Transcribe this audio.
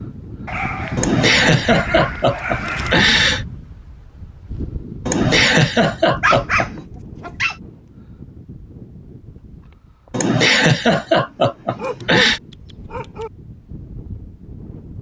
(no speech)